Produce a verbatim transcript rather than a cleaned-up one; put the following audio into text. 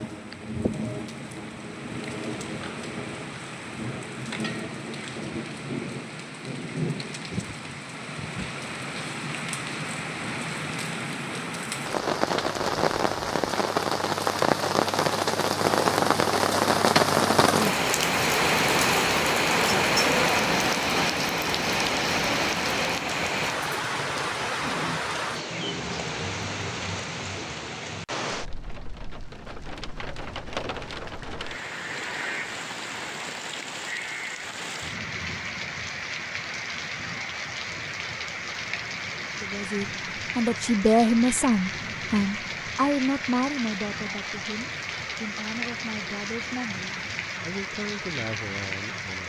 And that she bear him a son, and I will not marry my daughter but to him, in honor of my brother's memory. I returned to Nazarene on a